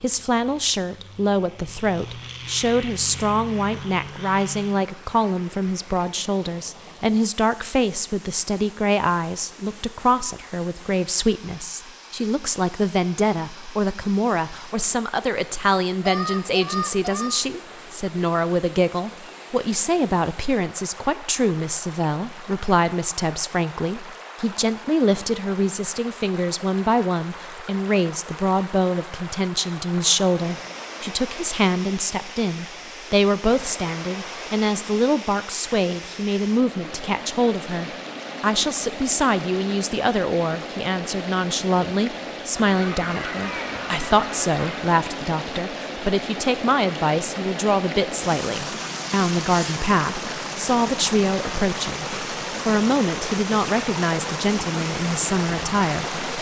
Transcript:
His flannel shirt, low at the throat, showed his strong white neck rising like a column from his broad shoulders, and his dark face with the steady gray eyes looked across at her with grave sweetness. "She looks like the Vendetta, or the Camorra, or some other Italian vengeance agency, doesn't she?" said Nora with a giggle. "What you say about appearance is quite true, Miss Savell," replied Miss Tebbs frankly. He gently lifted her resisting fingers one by one and raised the broad bone of contention to his shoulder. She took his hand and stepped in. They were both standing, and as the little bark swayed, he made a movement to catch hold of her. "I shall sit beside you and use the other oar," he answered nonchalantly, smiling down at her. "I thought so," laughed the doctor, "but if you take my advice, you will draw the bit slightly." Down the garden path saw the trio approaching. For a moment he did not recognize the gentleman in his summer attire.